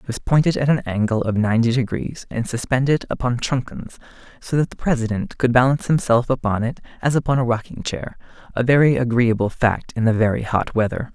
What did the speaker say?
was pointed at an angle of 90 degrees and suspended upon trunkens, so that the president could balance himself upon it as upon a rocking chair, a very agreeable fact in the very hot weather.